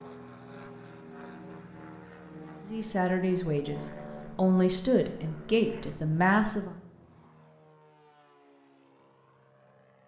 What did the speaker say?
Saturday's wages, only stood and gaped at the mass of